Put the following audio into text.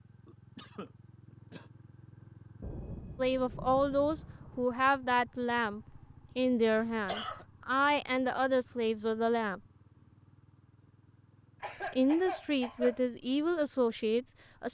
Slave of all those who have that lamp in their hands. I and the other slaves were the lamp. In the streets with his evil associates, a